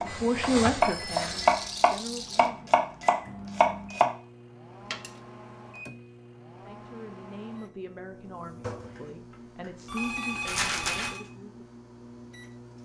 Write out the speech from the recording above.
Portion electric cabinet. Enter in the name of the American Army, and it seemed to be